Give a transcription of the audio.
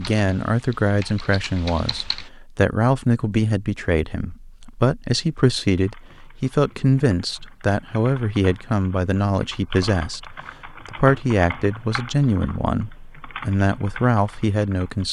Again, Arthur Gride's impression was that Ralph Nickleby had betrayed him, but as he proceeded, he felt convinced that, however he had come by the knowledge he possessed, the part he acted was a genuine one, and that with Ralph he had no concern.